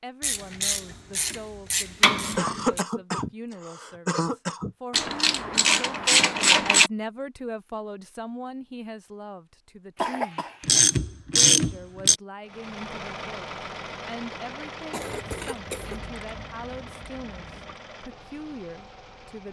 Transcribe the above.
Everyone knows the souls that bring the of the funeral service, for who is so fortunate as never to have followed someone he has loved to the tomb. Danger was lagging into the pit, and everything had sunk into that hallowed stillness, peculiar to the